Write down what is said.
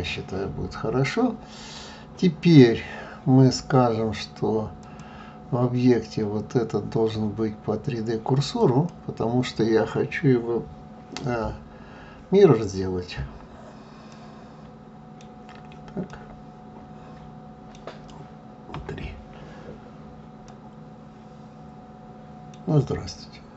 Я считаю, будет хорошо. Теперь мы скажем, что в объекте вот этот должен быть по 3D курсору, потому что я хочу его mirror сделать. Так. 3. Ну, здравствуйте.